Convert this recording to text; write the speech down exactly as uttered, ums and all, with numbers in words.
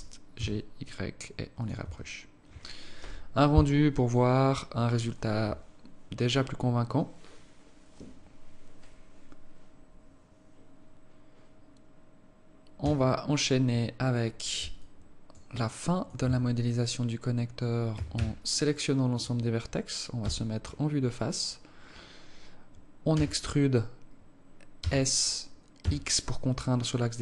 G, Y, et on les rapproche. Un rendu pour voir un résultat déjà plus convaincant. On va enchaîner avec la fin de la modélisation du connecteur en sélectionnant l'ensemble des vertex. On va se mettre en vue de face. On extrude S, X pour contraindre sur l'axe